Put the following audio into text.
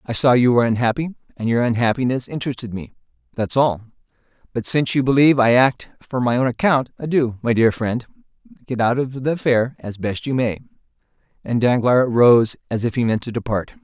I saw you were unhappy, and your unhappiness interested me. That's all. But since you believe I act for my own account, adieu, my dear friend. Get out of the affair as best you may." And Danglars rose as if he meant to depart.